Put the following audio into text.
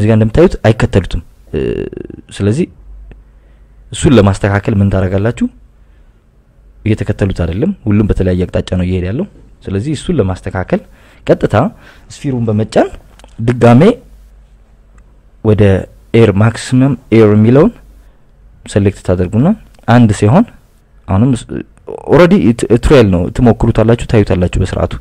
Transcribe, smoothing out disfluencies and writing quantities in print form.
እዚህ ጋር እንደምታዩት አይከተሉትም ስለዚህ እሱን ለማስተካከል ምን ታረጋላችሁ እየተከተሉት አይደለም ሁሉም በተለያየ አቅጣጫ ነው እየሄደ ያለው ስለዚህ እሱን ለማስተካከል ቀጥታ ስፊሩን በመጫን ድጋሜ ወደ ኤር ማክሲመም ኤር ሚለውን ሴሌክት ታደርጉና አንድ ሲሆን አሁንም ኦሬዲ ትራይል ነው ትሞክሩታላችሁ ታዩታላችሁ በስርዓቱ